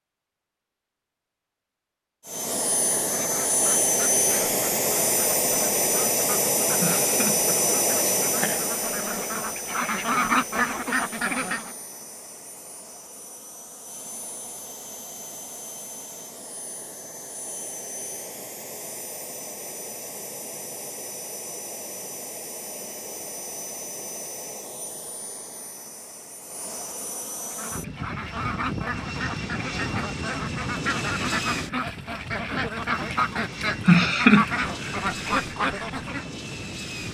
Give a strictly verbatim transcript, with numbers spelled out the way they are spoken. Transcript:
(no speech)